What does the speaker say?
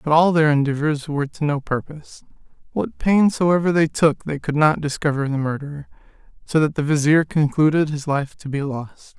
but all their endeavors were to no purpose. What pains soever they took, they could not discover the murderer, so that the vizier concluded his life to be lost.